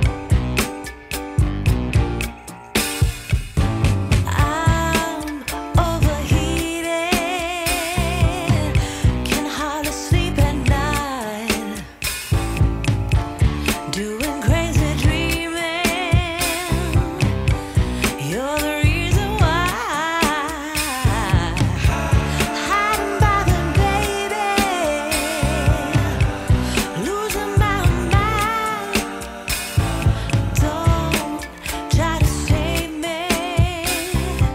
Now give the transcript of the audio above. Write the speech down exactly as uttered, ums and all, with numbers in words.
(no speech)